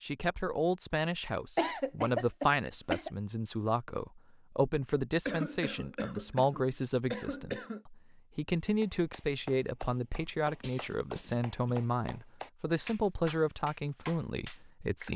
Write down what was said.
She kept her old Spanish house, one of the finest specimens in Sulaco, open for the dispensation of the small graces of existence. He continued to expatiate upon the patriotic nature of the San Tome mine, for the simple pleasure of talking fluently, it seemed.